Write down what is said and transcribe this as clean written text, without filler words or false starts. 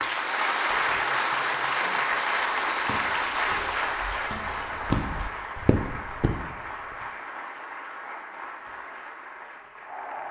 (no speech)